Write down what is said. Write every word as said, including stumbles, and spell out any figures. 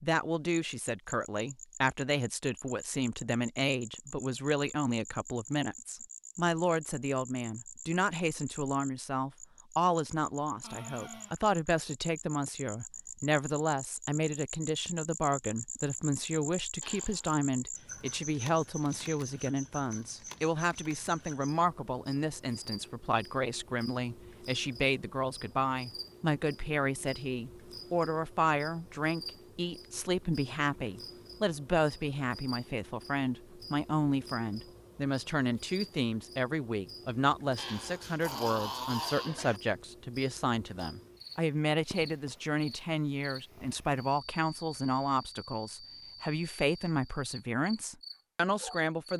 "That will do," she said curtly, after they had stood for what seemed to them an age, but was really only a couple of minutes. "My lord," said the old man, "do not hasten to alarm yourself. All is not lost, I hope. I thought it best to take them, monsieur. Nevertheless, I made it a condition of the bargain that if monsieur wished to keep his diamond, it should be held till monsieur was again in funds." "It will have to be something remarkable in this instance," replied Grace grimly, as she bade the girls goodbye. "My good Perry," said he, "order a fire, drink, eat, sleep, and be happy. Let us both be happy, my faithful friend, my only friend." They must turn in two themes every week of not less than six hundred words on certain subjects to be assigned to them. "I have meditated this journey ten years, in spite of all counsels and all obstacles. Have you faith in my perseverance?" Colonel scrambled for